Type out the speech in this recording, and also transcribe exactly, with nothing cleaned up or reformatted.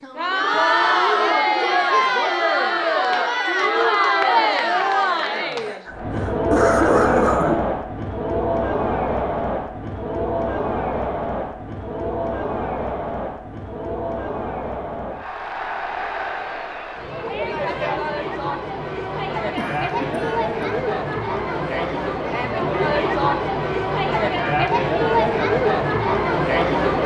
(no speech)